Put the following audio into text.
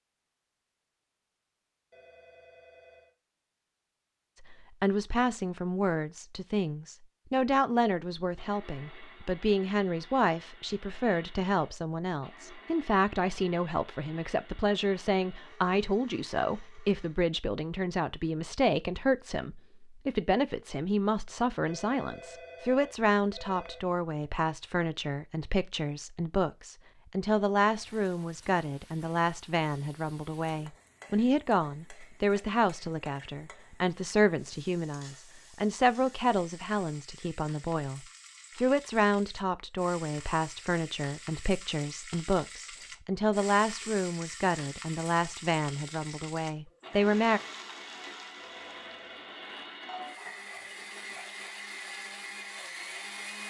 and was passing from words to things. No doubt Leonard was worth helping, but being Henry's wife, she preferred to help someone else. In fact, I see no help for him except the pleasure of saying, "I told you so," if the bridge building turns out to be a mistake and hurts him. If it benefits him, he must suffer in silence. Through its round-topped doorway passed furniture and pictures and books, until the last room was gutted and the last van had rumbled away. When he had gone, there was the house to look after, and the servants to humanize, and several kettles of Helen's to keep on the boil. Through its round-topped doorway passed furniture and pictures and books, until the last room was gutted and the last van had rumbled away. They were married.